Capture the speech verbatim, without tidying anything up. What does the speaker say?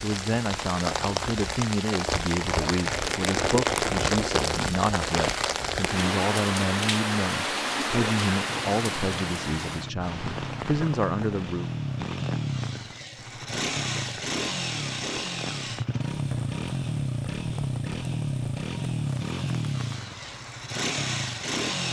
It was then I found out how good a thing it is to be able to read, for this book, which you said you did not have read, contains all that a man need know, giving him all the prejudices of his childhood. Prisons are under the roof.